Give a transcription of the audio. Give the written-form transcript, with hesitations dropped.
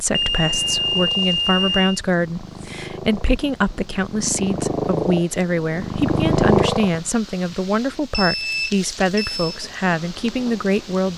insect pests working in Farmer Brown's garden, and picking up the countless seeds of weeds everywhere, he began to understand something of the wonderful part these feathered folks have in keeping the great world